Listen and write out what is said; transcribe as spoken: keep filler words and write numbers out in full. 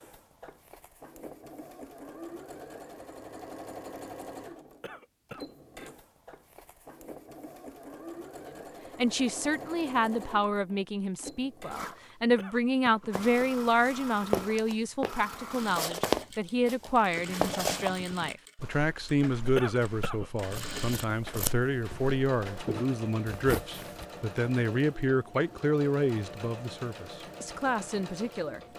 And she certainly had the power of making him speak well, and of bringing out the very large amount of real useful practical knowledge that he had acquired in his Australian life. The tracks seem as good as ever so far, sometimes for thirty or forty yards we lose them under drifts, but then they reappear quite clearly raised above the surface. This class in particular